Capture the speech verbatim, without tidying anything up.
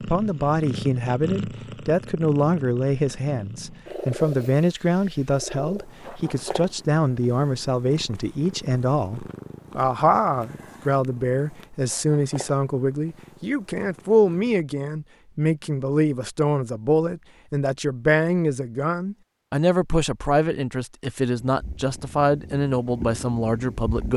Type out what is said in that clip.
Upon the body he inhabited, death could no longer lay his hands, and from the vantage ground he thus held, he could stretch down the arm of salvation to each and all. "Aha!" growled the bear as soon as he saw Uncle Wiggily. "You can't fool me again, making believe a stone is a bullet and that your bang is a gun." I never push a private interest if it is not justified and ennobled by some larger public good.